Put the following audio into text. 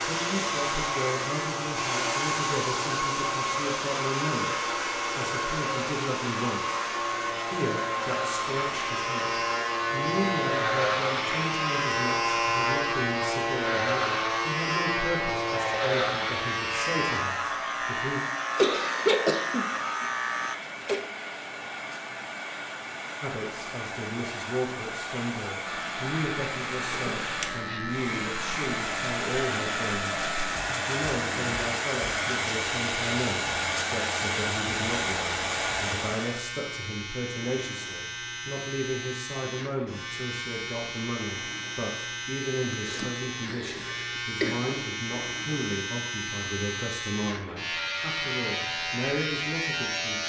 Quindi proprio together simply to pursue what we know, as opposed to developing words. Here, Jack scratched his head. Knew that he had done 20 times as much as he had been severely harder. He had no purpose as to anything that he could say to him. Habits, as did Mrs. Walcott Scunberg, he knew that it was so, and he knew that she would tell all her friends. He knows that in our fellows people sometime more, Jack said that he did not know, and the Baroness stuck to him pertinaciously, not leaving his side a moment till she had got the money, but, even in his present condition, his mind was not wholly occupied with Augusta Marlowe. After all, Mary was not a good creature.